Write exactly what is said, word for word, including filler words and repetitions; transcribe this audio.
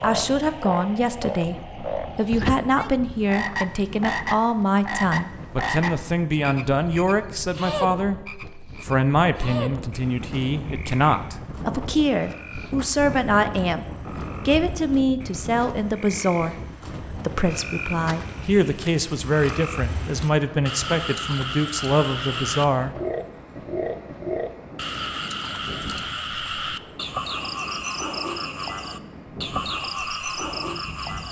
I should have gone yesterday, if you had not been here and taken up all my time. But can the thing be undone, Yorick? Said my father. For in my opinion, continued he, it cannot. A fakir, whose servant I am, gave it to me to sell in the bazaar, the prince replied. Here the case was very different, as might have been expected from the Duke's love of the bazaar.